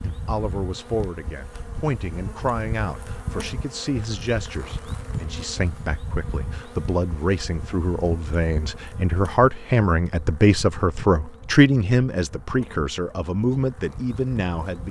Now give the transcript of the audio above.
Oliver was forward again, pointing and crying out, for she could see his gestures, and she sank back quickly, the blood racing through her old veins, and her heart hammering at the base of her throat, treating him as the precursor of a movement that even now had begun.